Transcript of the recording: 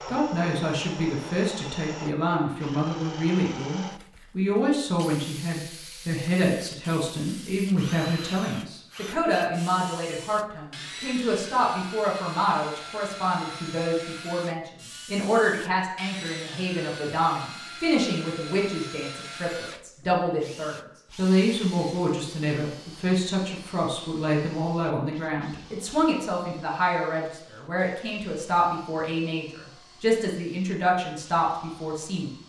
God knows I should be the first to take the alarm if your mother were really ill. We always saw when she had her headaches at Helston, even without her telling us. Dakota, in modulated heart tones, came to a stop before a fermata which corresponded to those before mentioned, in order to cast anchor in the haven of the dominant, finishing with the witch's dance of triplets, doubled in thirds. The leaves were more gorgeous than ever. The first touch of frost would lay them all low on the ground. It swung itself into the higher register, where it came to a stop before A major, just as the introduction stopped before C.